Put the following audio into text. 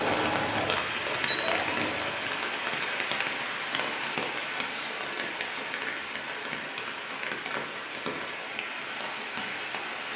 (no speech)